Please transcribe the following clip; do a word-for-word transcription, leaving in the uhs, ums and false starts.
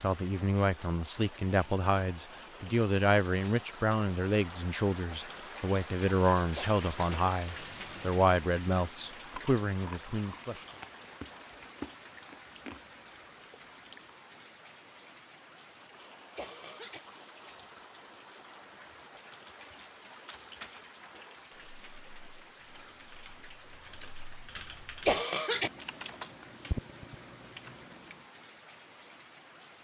Saw the evening light on the sleek and dappled hides, the gilded ivory and rich brown in their legs and shoulders, the white of their arms held up on high, their wide red mouths quivering between flesh.